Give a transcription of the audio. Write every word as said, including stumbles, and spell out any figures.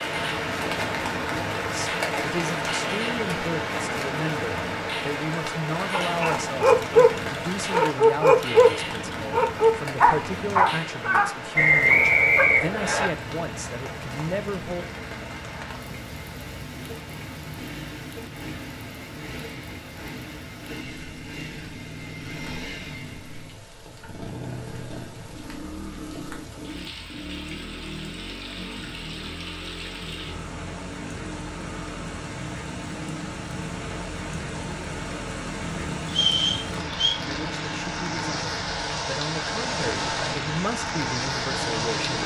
It is extremely important to remember that we must not allow ourselves to deduce the reality of this principle from the particular attributes of human nature. Then I see at once that it can never hold... must be the universal wish